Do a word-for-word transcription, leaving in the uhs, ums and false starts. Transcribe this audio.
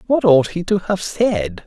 What ought he to have said?